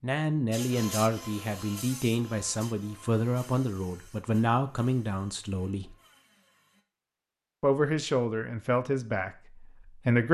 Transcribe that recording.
Nan, Nellie and Dorothy had been detained by somebody further up on the road, but were now coming down slowly. Over his shoulder and felt his back, and a